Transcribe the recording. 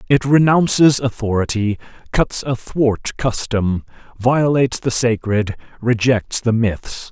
It renounces authority, cuts athwart custom, violates the sacred, rejects the myths.